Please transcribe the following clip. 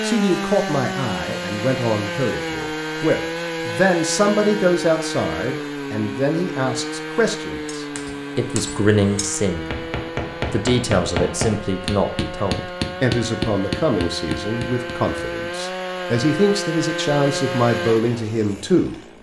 CD caught my eye and went on hurriedly. Well, then somebody goes outside, and then he asks questions. It was grinning sin. The details of it simply cannot be told. Enters upon the coming season with confidence, as he thinks there is a chance of my bowling to him too.